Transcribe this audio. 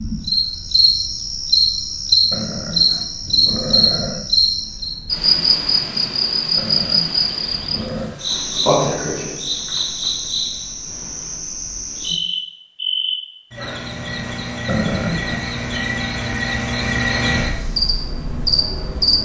Fuck that cricket.